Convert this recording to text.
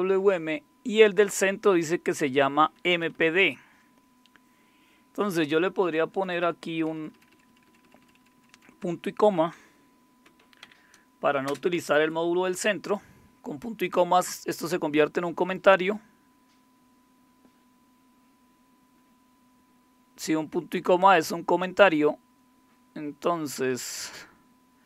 WM, y el del centro dice que se llama MPD. Entonces yo le podría poner aquí un punto y coma para no utilizar el módulo del centro. Con punto y comas esto se convierte en un comentario. Si un punto y coma es un comentario, entonces